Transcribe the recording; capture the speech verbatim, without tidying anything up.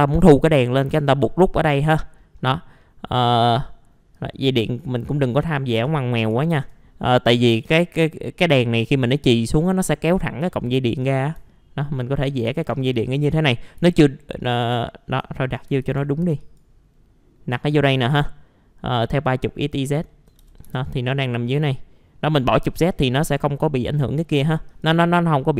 ta muốn thu cái đèn lên, cái anh ta buộc rút ở đây ha. Đó. À, dây điện mình cũng đừng có tham dẻo ngoằn mèo quá nha. À, tại vì cái cái cái đèn này khi mình nó chì xuống đó, nó sẽ kéo thẳng cái cọng dây điện ra. Đó, mình có thể vẽ cái cọng dây điện như thế này. Nó chưa uh, đó, thôi đặt vô cho nó đúng đi. Đặt nó vô đây nè ha. Uh, theo ba mươi x y z. Đó, thì nó đang nằm dưới này. Đó, mình bỏ chục z thì nó sẽ không có bị ảnh hưởng cái kia ha. Nó nó nó không có bị